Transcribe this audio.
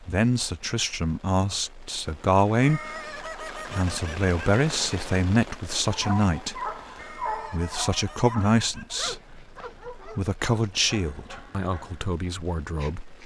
Then Sir Tristram asked Sir Gawaine and Sir Bleoberis if they met with such a knight, with such a cognizance, with a covered shield. My Uncle Toby's wardrobe